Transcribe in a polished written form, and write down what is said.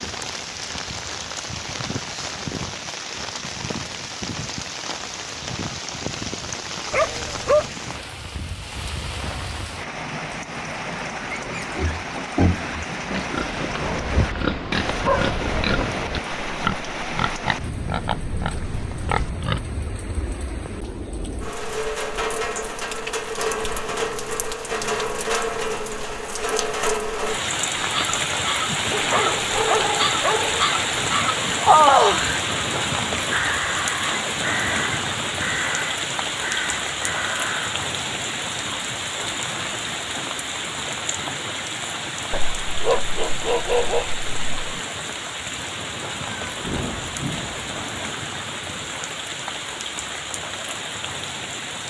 (no speech)